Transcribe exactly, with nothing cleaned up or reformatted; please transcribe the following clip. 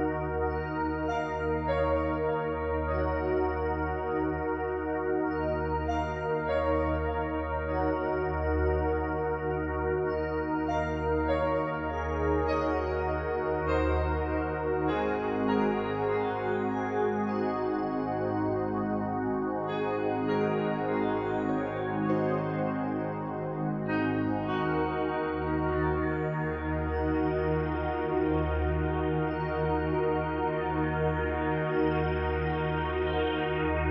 (no speech)